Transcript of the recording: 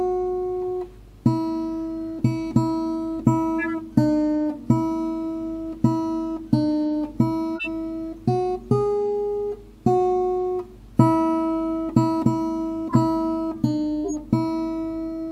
(no speech)